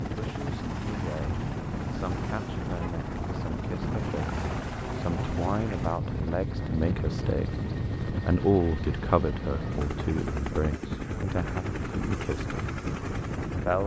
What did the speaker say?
Pushers the way, some catch her neck, some kiss her face, some twine about her legs to make her stay, and all did covet her for to embrace, and to have clean kissed her, fell